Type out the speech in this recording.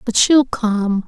but she'll come.